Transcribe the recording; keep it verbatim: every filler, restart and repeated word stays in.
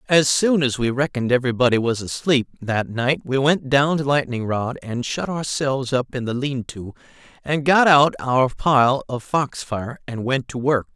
As soon as we reckoned everybody was asleep that night, we went down to Lightning Rod and shut ourselves up in the lean-to and got out our pile of foxfire and went to work